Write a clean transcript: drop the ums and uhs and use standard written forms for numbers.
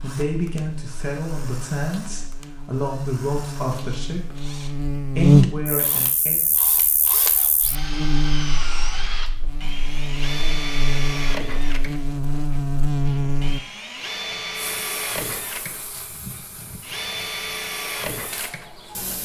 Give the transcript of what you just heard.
They began to settle on the sands along the rocks of the ship. Anywhere and